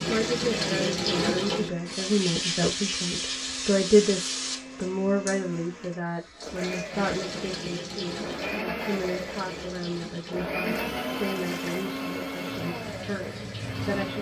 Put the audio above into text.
Why did my parents allow me to drive every night without complaint? So I did this the more readily for that when I thought mistaken sleep, accumulated thoughts around me like an thing like a reason that I should